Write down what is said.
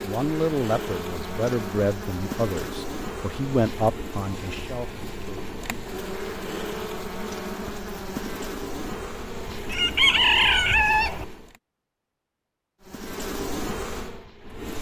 One little leopard was better bred than the others, for he went up on a shelf.